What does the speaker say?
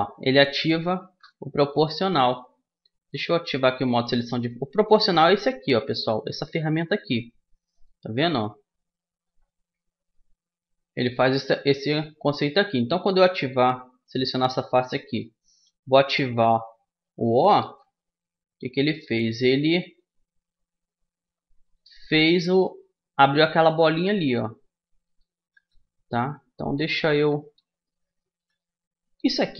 ele ativa o proporcional. Deixa eu ativar aqui o modo seleção de... O proporcional é esse aqui, ó, pessoal. Essa ferramenta aqui. Tá vendo, ó? Ele faz esse conceito aqui. Então, quando eu ativar, selecionar essa face aqui, vou ativar o O, o que ele fez? Ele fez abriu aquela bolinha ali, ó. Tá? Então, deixa eu... Isso aqui